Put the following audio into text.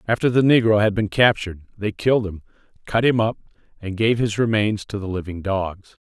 After the Negro had been captured, they killed him, cut him up, and gave his remains to the living dogs.